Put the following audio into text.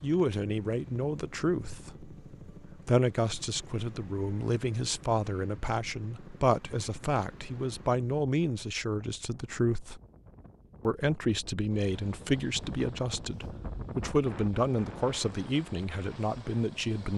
You, at any rate, know the truth." Then Augustus quitted the room, leaving his father in a passion, but, as a fact, he was by no means assured as to the truth. There were entries to be made and figures to be adjusted, which would have been done in the course of the evening had it not been that she had been